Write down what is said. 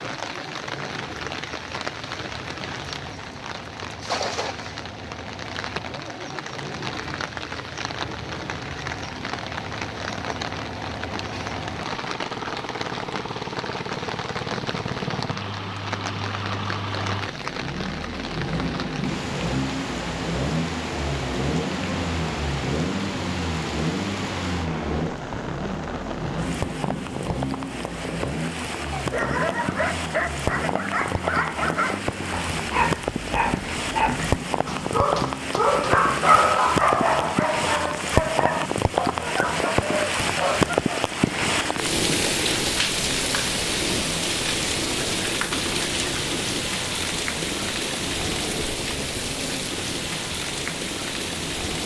(no speech)